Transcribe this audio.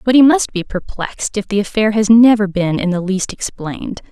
But he must be perplexed if the affair has never been in the least explained.